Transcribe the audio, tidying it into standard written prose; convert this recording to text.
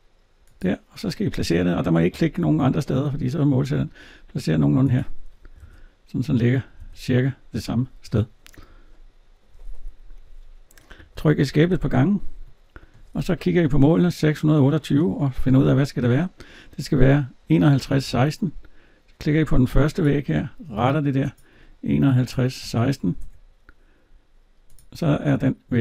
Der, og så skal I placere det, og der må I ikke klikke nogen andre steder, fordi så er målsætteren. Placere nogenlunde her. Sådan ligger cirka det samme sted. Tryk escape et par gange, og så kigger I på målene 628 og finder ud af, hvad skal det være. Det skal være 5116. Så klikker I på den første væg her, retter det der 5116. Så er den væg